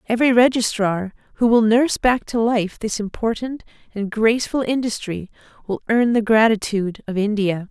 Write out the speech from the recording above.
Every registrar who will nurse back to life this important and graceful industry will earn the gratitude of India.